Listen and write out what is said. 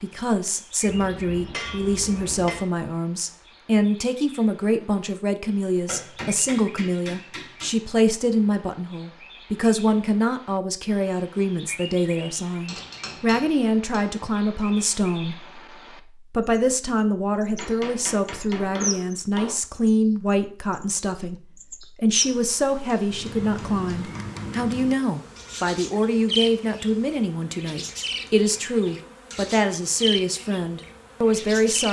"Because," said Marguerite, releasing herself from my arms, and taking from a great bunch of red camellias a single camellia, she placed it in my buttonhole, "because one cannot always carry out agreements the day they are signed." Raggedy Ann tried to climb upon the stone, but by this time the water had thoroughly soaked through Raggedy Ann's nice, clean, white cotton stuffing, and she was so heavy she could not climb. "How do you know?" "By the order you gave not to admit anyone tonight." "It is true, but that is a serious friend." I was very sorry